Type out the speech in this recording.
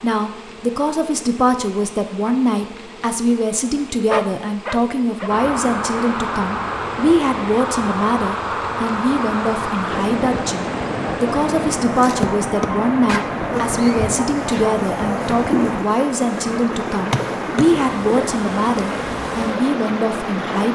Now, the cause of his departure was that one night, as we were sitting together and talking of wives and children to come, we had words on the matter, and he went off in high dudgeon. The cause of his departure was that one night, as we were sitting together and talking of wives and children to come, we had words on the matter, and he went off in high